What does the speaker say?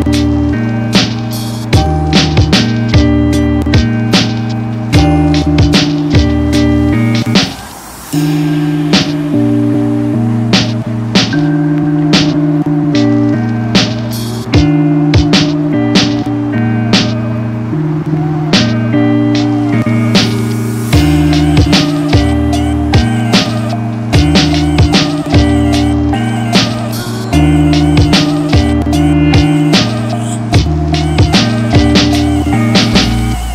(no speech)